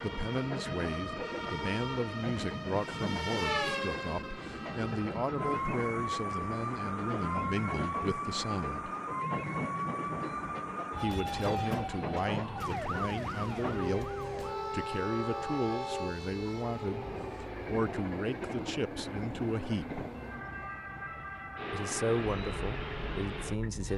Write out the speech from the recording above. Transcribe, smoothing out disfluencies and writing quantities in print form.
The Pennons waved, the band of music brought from Horb struck up, and the audible prayers of the men and women mingled with the sound. He would tell him to wind the twine on the reel, to carry the tools where they were wanted, or to rake the chips into a heap. It is so wonderful that it seems as if